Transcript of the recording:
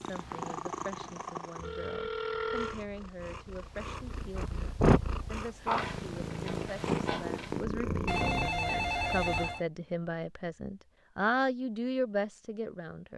something of the freshness of one girl, comparing her to a freshly peeled nut, and this lofty and infectious laugh was repeated somewhere, probably said to him by a peasant. Ah, you do your best to get round